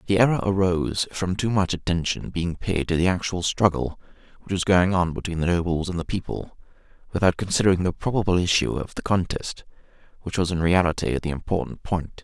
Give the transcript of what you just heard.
The error arose from too much attention being paid to the actual struggle which was going on between the nobles and the people, without considering the probable issue of the contest, which was in reality the important point.